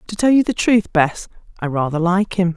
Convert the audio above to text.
To tell you the truth, Bess, I rather like him.